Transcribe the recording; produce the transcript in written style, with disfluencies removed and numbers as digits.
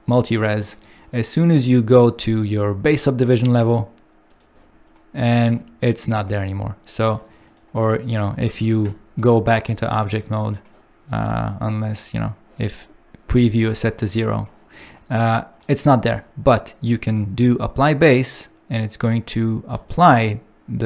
multi-res as soon as you go to your base subdivision level, and it's not there anymore. So, or you know, if you go back into object mode, unless, you know, if preview is set to 0, it's not there. But you can do apply base, and it's going to apply